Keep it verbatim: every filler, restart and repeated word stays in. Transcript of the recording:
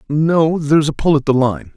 No, there's a pull at the line.